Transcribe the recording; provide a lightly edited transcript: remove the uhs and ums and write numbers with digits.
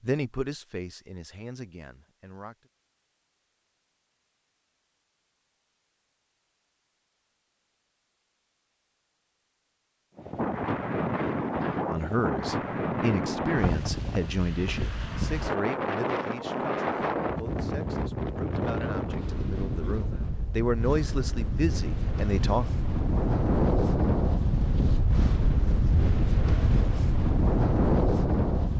Then he put his face in his hands again and rocked it. On hers, inexperience had joined issue. 6 or 8 middle-aged country people of both sexes were grouped about an object in the middle of the room. They were noiselessly busy, and they talked.